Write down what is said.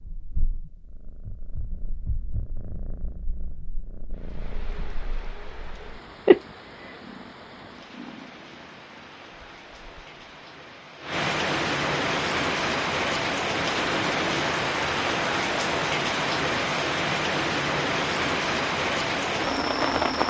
(no speech)